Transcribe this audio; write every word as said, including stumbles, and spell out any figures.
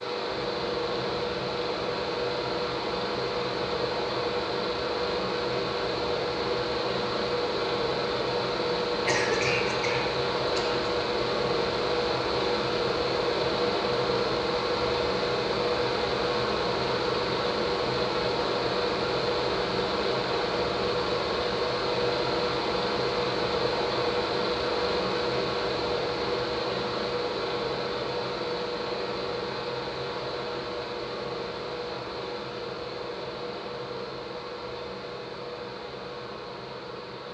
(no speech)